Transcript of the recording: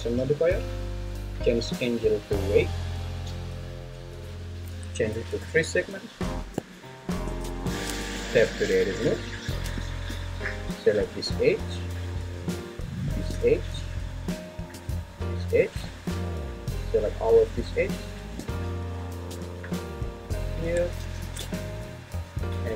modifier, change angle to weight, change it to 3 segments, tap to the edit mode, select this edge, select all of this edge here,